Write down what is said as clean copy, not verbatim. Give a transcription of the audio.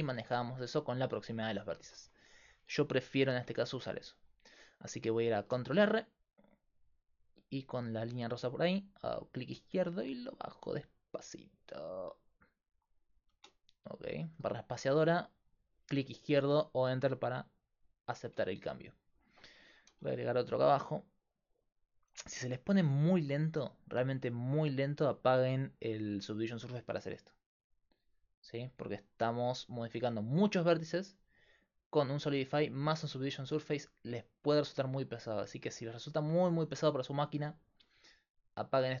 manejábamos eso con la proximidad de los vértices. Yo prefiero en este caso usar eso. Así que voy a ir a Control R. Y con la línea rosa por ahí, hago clic izquierdo y lo bajo despacito. Ok, barra espaciadora, clic izquierdo o Enter para aceptar el cambio. Voy a agregar otro acá abajo. Si se les pone muy lento, realmente muy lento, apaguen el Subdivision Surface para hacer esto. ¿Sí? Porque estamos modificando muchos vértices con un Solidify más un Subdivision Surface. Les puede resultar muy pesado. Así que si les resulta muy pesado para su máquina, apaguen